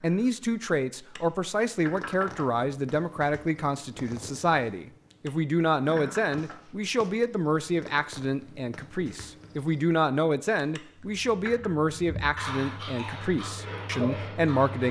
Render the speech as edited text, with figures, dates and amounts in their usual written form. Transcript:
And these two traits are precisely what characterize the democratically constituted society. If we do not know its end, we shall be at the mercy of accident and caprice. If we do not know its end, we shall be at the mercy of accident and caprice, and marketing